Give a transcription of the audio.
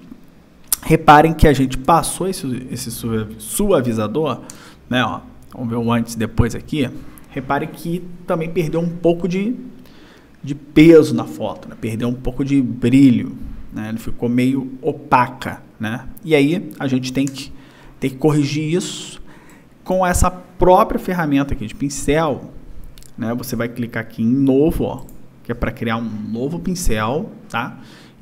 Reparem que a gente passou esse suavizador, né, ó, vamos ver o antes e depois aqui. Reparem que também perdeu um pouco de peso na foto, né? Perdeu um pouco de brilho, né? Ele ficou meio opaca, né? E aí a gente tem que corrigir isso com essa própria ferramenta aqui de pincel, né? Você vai clicar aqui em novo, ó, que é para criar um novo pincel, tá?